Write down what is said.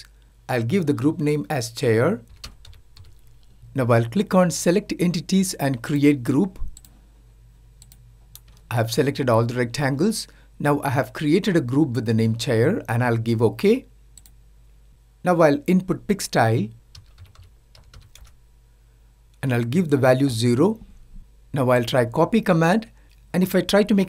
I'll give the group name as chair. Now I'll click on select entities and create group. I have selected all the rectangles. Now I have created a group with the name chair and I'll give OK. Now I'll input pick style and I'll give the value 0. Now I'll try copy command, and if I try to make